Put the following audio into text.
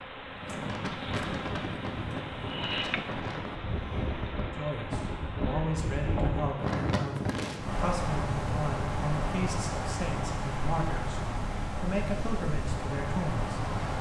Always ready to help customer on the feasts of saints and martyrs who make a pilgrimage to their tombs.